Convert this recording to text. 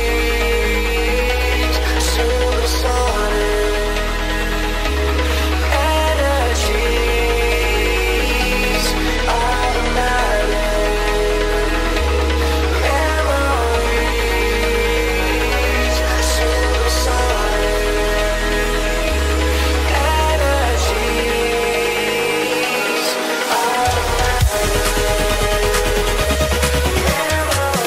(no speech)